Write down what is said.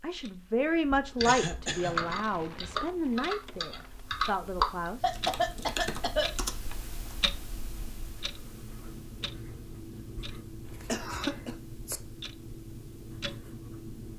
I should very much like to be allowed to spend the night there, thought Little Klaus.